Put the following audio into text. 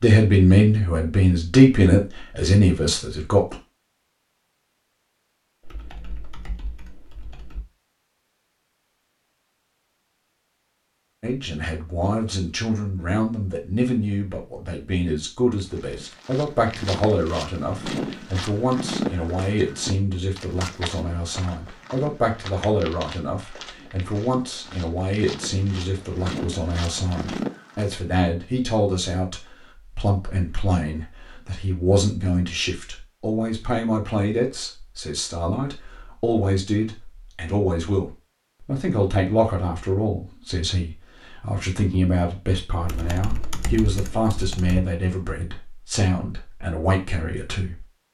There had been men who had been as deep in it as any of us that had got. And had wives and children round them that never knew but what they'd been as good as the best. I got back to the hollow right enough, and for once, in a way, it seemed as if the luck was on our side. I got back to the hollow right enough, and for once, in a way, it seemed as if the luck was on our side. As for Dad, he told us out, plump and plain, that he wasn't going to shift. Always pay my play debts, says Starlight. Always did, and always will. I think I'll take Lockett after all, says he. After thinking about it best part of an hour, he was the fastest mare they'd ever bred, sound, and a weight carrier too.